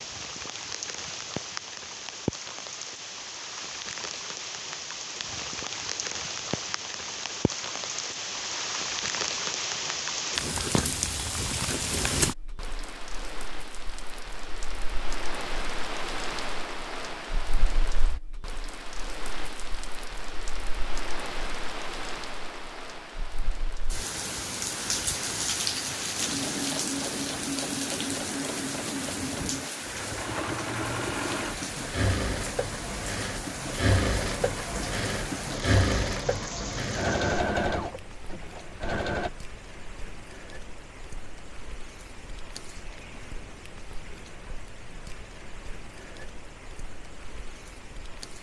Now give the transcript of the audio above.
(no speech)